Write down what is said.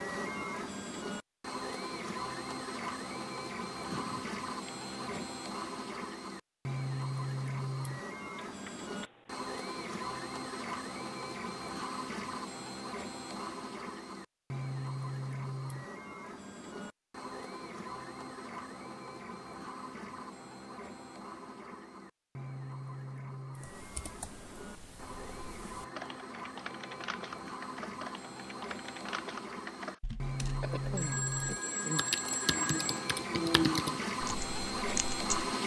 (no speech)